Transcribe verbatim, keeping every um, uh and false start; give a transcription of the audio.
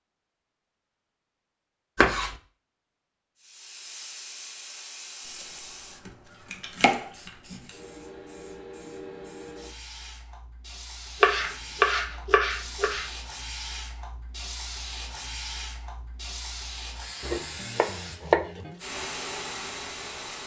(no speech)